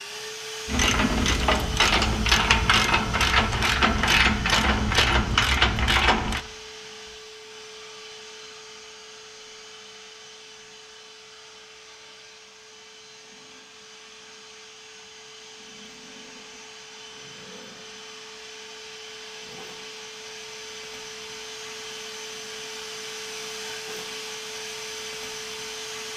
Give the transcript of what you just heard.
(no speech)